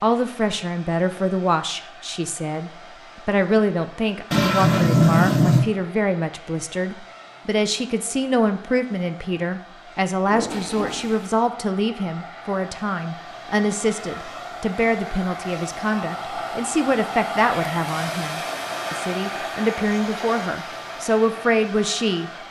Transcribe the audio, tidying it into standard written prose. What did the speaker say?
"All the fresher and better for the wash," she said. "But I really don't think I can walk very far. My feet are very much blistered." But as she could see no improvement in Peter, as a last resort she resolved to leave him for a time, unassisted, to bear the penalty of his conduct, and see what effect that would have on him, the city, and appearing before her. So afraid was she